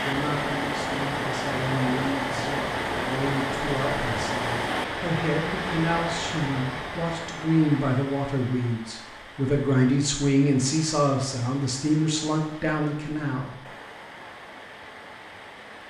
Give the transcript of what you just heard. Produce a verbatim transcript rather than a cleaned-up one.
Ahead, the canals sheen, washed green by the water weeds. With a grindy swing and seesaw of sound, the steamer slunk down the canal.